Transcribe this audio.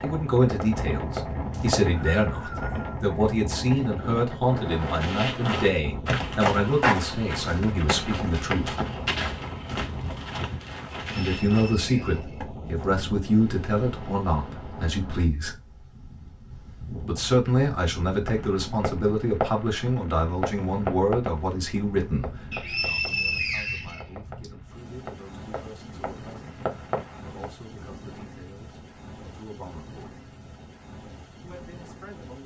He wouldn't go into details. He said he dare not. That what he had seen and heard haunted him by night and day, and when I looked in his face, I knew he was speaking the truth. And if you know the secret, it rests with you to tell it or not, as you please. But certainly I shall never take the responsibility of publishing or divulging one word of what is here written, not only on account of my oath given freely to those two persons who were present, but also because the details are too abominable. Who had been his friend among